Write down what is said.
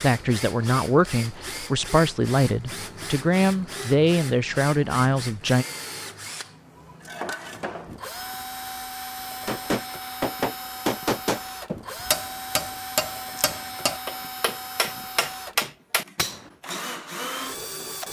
factories that were not working were sparsely lighted. To Graham, they and their shrouded aisles of giant...